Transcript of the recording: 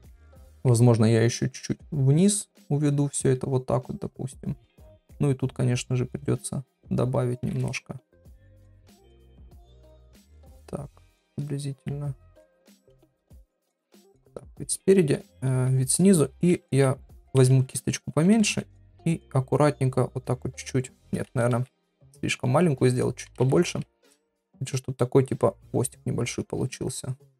Возможно, я еще чуть-чуть вниз уведу все это вот так вот, допустим. Ну и тут, конечно же, придется добавить немножко. Так, приблизительно. Так, вид спереди, вид снизу. И я возьму кисточку поменьше и аккуратненько вот так вот чуть-чуть. Нет, наверное, слишком маленькую сделать, чуть побольше. Хочу, чтобы такой типа хвостик небольшой получился.